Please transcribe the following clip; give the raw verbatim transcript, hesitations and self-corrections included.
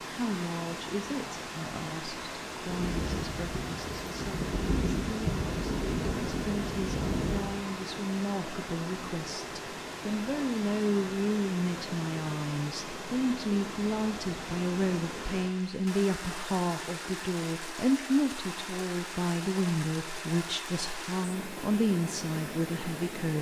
How large is it? I asked, drawing Missus Breakfast's facilities the possibilities underlying this remarkable request. From a very low room knit my arms, faintly lighted by a row of panes in the upper half of the door, and not at all by the window, which was hard on the inside with a heavy curtain.